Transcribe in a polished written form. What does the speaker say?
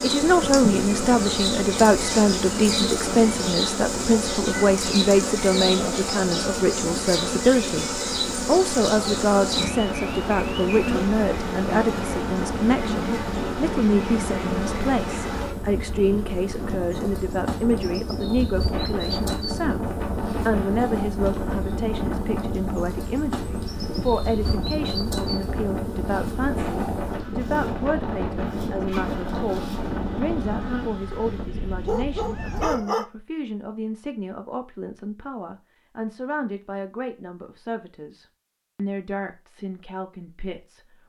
It is not only in establishing a devout standard of decent expensiveness that the principle of waste invades the domain of the canons of ritual serviceability. Also, as regards the sense of devout or ritual merit and adequacy in this connection, little need be said in this place. An extreme case occurs in the devout imagery of the Negro population of the South, and whenever his local habitation is pictured in poetic imagery, for edification or in appeal to devout fancy, the devout word painter, as a matter of course, brings out before his audience's imagination a throne with a profusion of the insignia of opulence and power, and surrounded by a great number of servitors. And their darts in calkin pits,